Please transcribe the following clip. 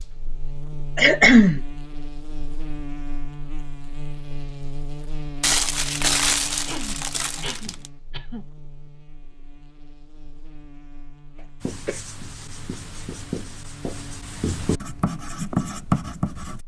(no speech)